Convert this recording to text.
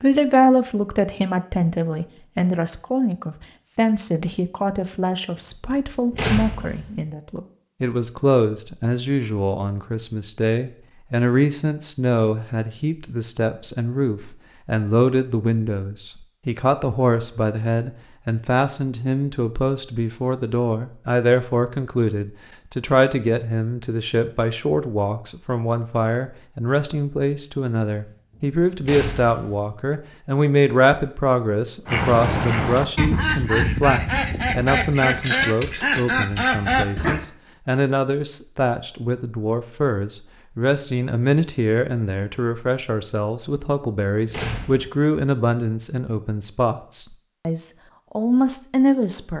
Pudegaloff looked at him attentively, and Raskolnikov fancied he caught a flash of spiteful mockery in that look. It was closed, as usual on Christmas Day, and a recent snow had heaped the steps and roof, and loaded the windows. He caught the horse by the head, and fastened him to a post before the door. I therefore concluded to try to get him to the ship by short walks from one fire and resting place to another. He proved to be a stout walker, and we made rapid progress across the brushy timbered flats, and up the mountain slopes, open in some places, and in others thatched with dwarf firs, resting a minute here and there to refresh ourselves with huckleberries, which grew in abundance in open spots. Almost in a whisper,